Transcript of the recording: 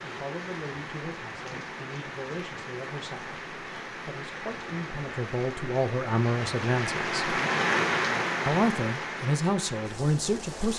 Follow the lady to her castle and eat voraciously of her supper, but was quite impenetrable to all her amorous advances. Now Arthur and his household were in search of persons